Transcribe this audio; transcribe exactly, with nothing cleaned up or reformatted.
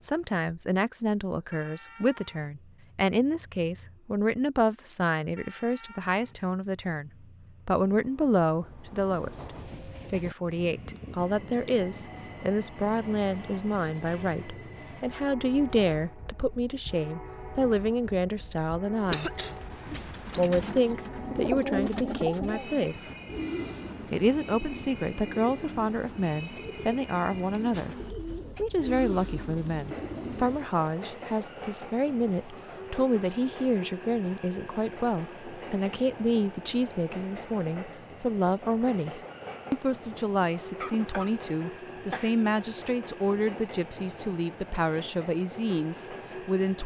Sometimes an accidental occurs with the turn, and in this case, when written above the sign, it refers to the highest tone of the turn, but when written below, to the lowest. Figure forty-eight. All that there is in this broad land is mine by right, and how do you dare to put me to shame by living in grander style than I? One would think that you were trying to be king in my place. It is an open secret that girls are fonder of men than they are of one another, which is very lucky for the men. Farmer Hodge has this very minute told me that he hears your granny isn't quite well, and I can't leave the cheese making this morning for love or money. On the first of July, sixteen twenty-two, the same magistrates ordered the gypsies to leave the parish of Aizines within